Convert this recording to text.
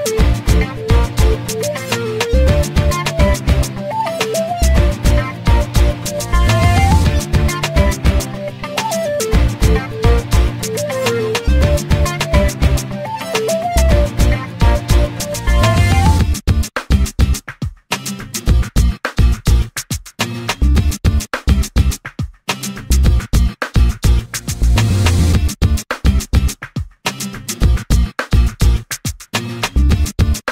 (no speech)